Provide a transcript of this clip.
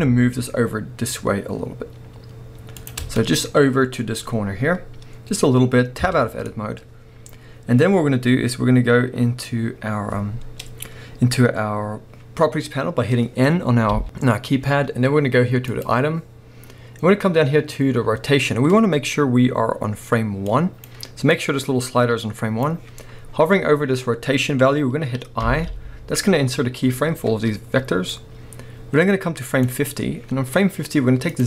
I'm going to move this over this way a little bit. So just over to this corner here, just a little bit, tab out of edit mode. And then what we're going to do is we're going to go into our properties panel by hitting N on our keypad, and then we're going to go here to the item. We're going to come down here to the rotation, and we want to make sure we are on frame 1. So make sure this little slider is on frame 1. Hovering over this rotation value, we're going to hit I. That's going to insert a keyframe for all of these vectors. We're then going to come to frame 50, and on frame 50 we're going to take the